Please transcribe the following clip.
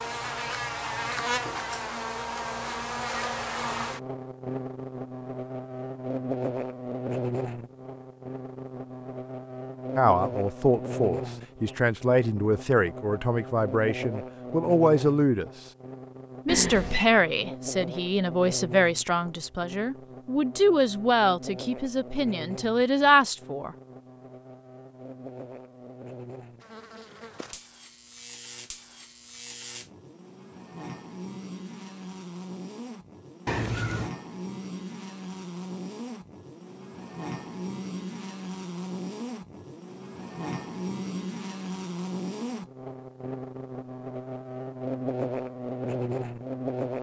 Power, or thought force, is translated into etheric or atomic vibration, will always elude us. Mr. Perry, said he, in a voice of very strong displeasure, would do as well to keep his opinion till it is asked for.